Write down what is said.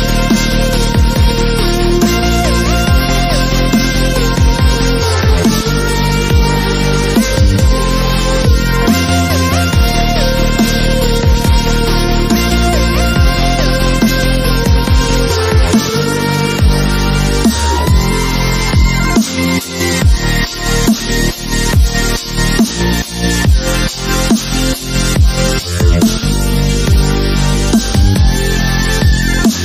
(no speech)